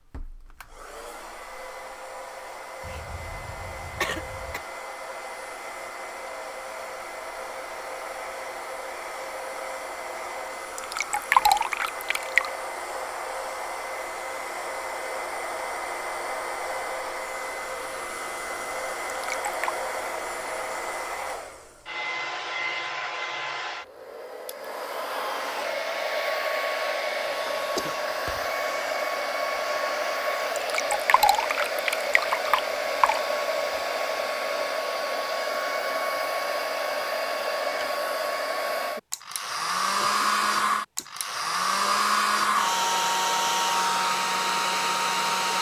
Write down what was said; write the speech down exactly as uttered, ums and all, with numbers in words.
(no speech)